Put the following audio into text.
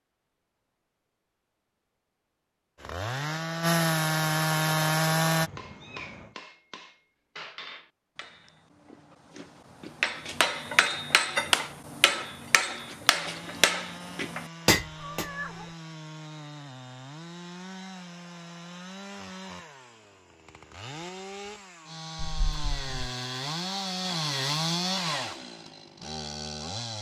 (no speech)